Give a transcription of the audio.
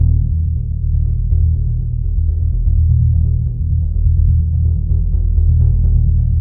(no speech)